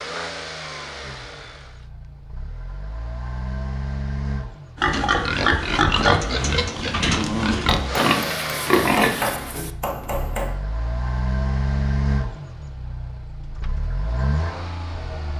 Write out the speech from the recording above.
(no speech)